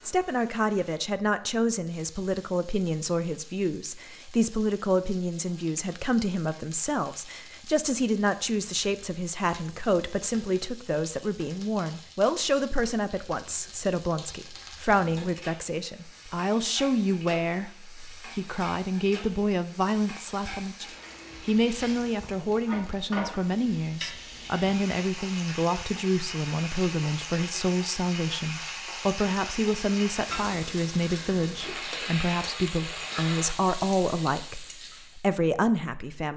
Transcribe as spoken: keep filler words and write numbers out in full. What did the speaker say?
Stepan Arkadyevitch had not chosen his political opinions or his views. These political opinions and views had come to him of themselves, just as he did not choose the shapes of his hat and coat, but simply took those that were being worn. "Well, show the person up at once," said Oblonsky, frowning with vexation. "I'll show you where," he cried, and gave the boy a violent slap on the cheek. He may suddenly, after hoarding impressions for many years, abandon everything and go off to Jerusalem on a pilgrimage for his soul's salvation. Or perhaps he will suddenly set fire to his native village, and perhaps do both. Boys are all alike. Every unhappy family